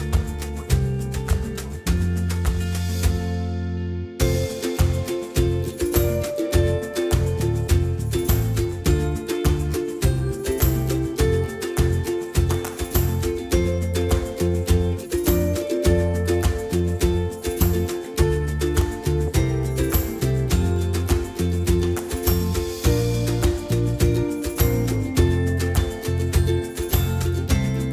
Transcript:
(no speech)